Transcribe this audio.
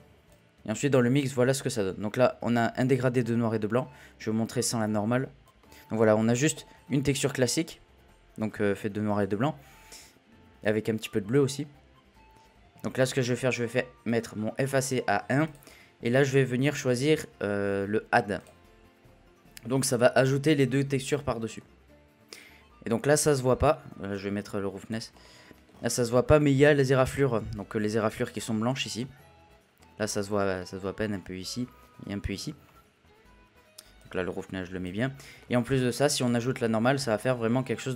Et ensuite dans le mix, voilà ce que ça donne. Donc là, on a un dégradé de noir et de blanc. Je vais vous montrer sans la normale. Donc voilà, on a juste une texture classique. Donc faite de noir et de blanc. Avec un petit peu de bleu aussi. Donc là, ce que je vais mettre mon FAC à 1. Et là, je vais venir choisir le Add. Donc ça va ajouter les deux textures par-dessus. Et donc là, ça se voit pas. Là, je vais mettre le roughness. Là, ça se voit pas, mais il y a les éraflures. Donc les éraflures qui sont blanches ici. Là, ça se voit à peine un peu ici et un peu ici. Donc là, le roughness, je le mets bien. Et en plus de ça, si on ajoute la normale, ça va faire vraiment quelque chose